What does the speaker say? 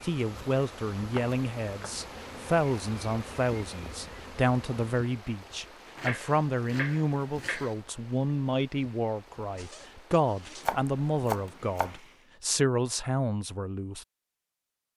sea of weltering, yelling heads, thousands on thousands, down to the very beach, and from their innumerable throats one mighty war cry, God and the Mother of God. Cyril's hounds were loose.